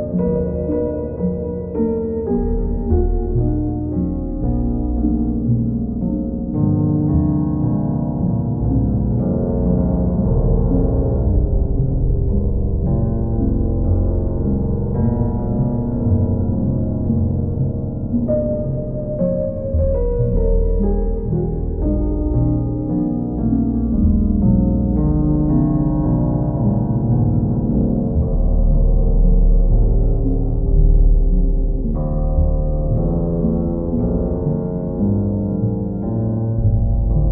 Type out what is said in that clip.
(no speech)